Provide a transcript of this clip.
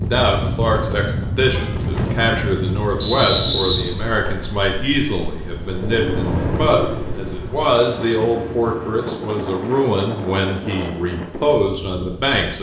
doubt Clark's expedition to capture the Northwest for the Americans might easily have been nipped in the bud. As it was, the old fortress was a ruin when he reposed on the banks